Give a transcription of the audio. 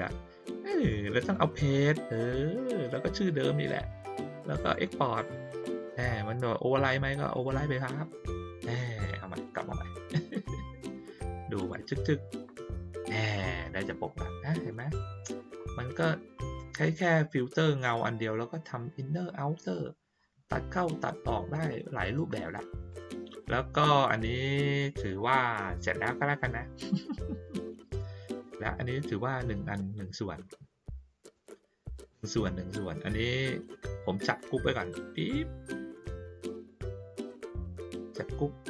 เราต้องเอาเพจแล้วก็ชื่อเดิมนี่แหละแล้วก็ export มันโอเวอร์ไลท์ไหมก็โอเวอร์ไลท์ไปครับเอามากลับมาใหม่ ดูไว้จึ๊กได้จะปกนะเห็นไหมมันก็ใช้แค่ฟิลเตอร์เงาอันเดียวแล้วก็ทำ inner outer ตัดเข้าตัดออกได้หลายรูปแบบแล้วก็อันนี้ถือว่าเสร็จแล้วก็แล้วกันนะ และอันนี้ถือว่า1 อัน 1 ส่วนอันนี้ผมจัดกรุ๊ปไปก่อนปิ๊บจัดกรุ๊ป